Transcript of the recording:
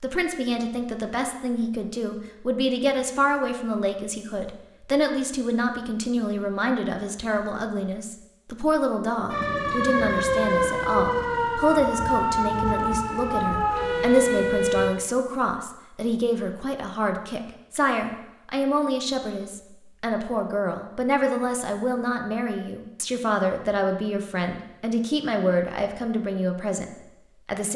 The prince began to think that the best thing he could do would be to get as far away from the lake as he could. Then at least he would not be continually reminded of his terrible ugliness. The poor little dog, who didn't understand this at all, pulled at his coat to make him at least look at her, and this made Prince Darling so cross that he gave her quite a hard kick. "Sire, I am only a shepherdess and a poor girl, but nevertheless I will not marry you. I asked your father that I would be your friend, and to keep my word I have come to bring you a present. At the